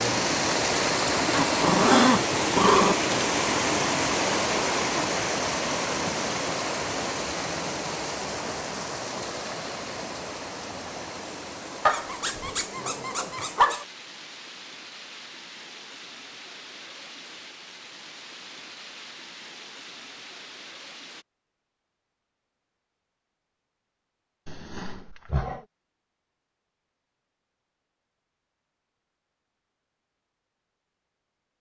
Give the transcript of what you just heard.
(no speech)